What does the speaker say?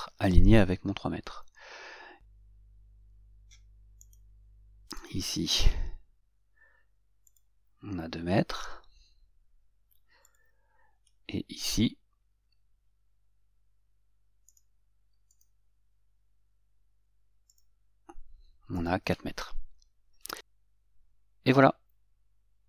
aligné avec mon 3 mètres. Ici, on a 2 mètres. Et ici, on a 4 mètres. Et voilà.